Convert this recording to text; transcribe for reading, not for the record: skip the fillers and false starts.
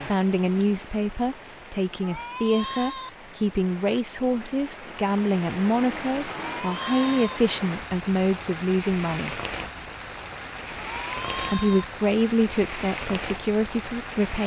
founding a newspaper, taking a theatre, keeping racehorses, gambling at Monaco, are highly efficient as modes of losing money. And he was gravely to accept as security for repayment